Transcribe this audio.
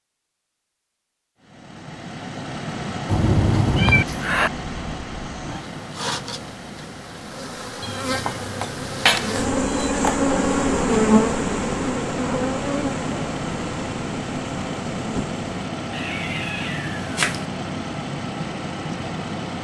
(no speech)